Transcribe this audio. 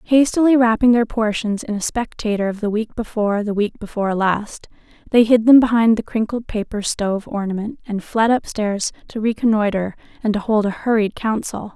Hastily wrapping their portions in a Spectator of the week before last, they hid them behind the crinkled paper stove ornament and fled upstairs to reconnoiter and to hold a hurried council.